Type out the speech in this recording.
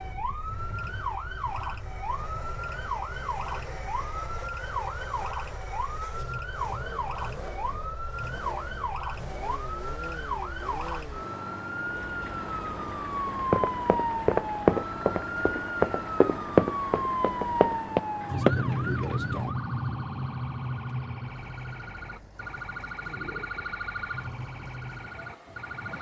(no speech)